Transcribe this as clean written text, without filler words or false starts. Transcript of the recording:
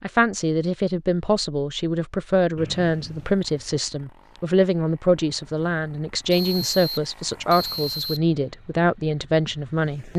I fancy that if it had been possible, she would have preferred a return to the primitive system of living on the produce of the land and exchanging the surplus for such articles as were needed, without the intervention of money.